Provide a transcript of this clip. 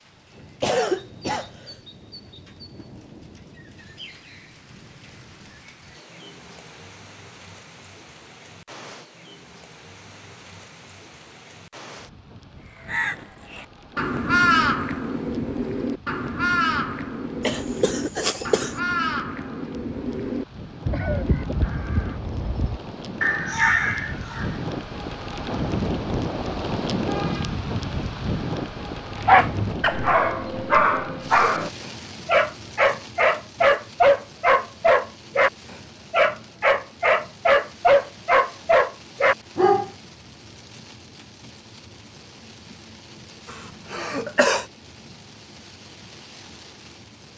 (no speech)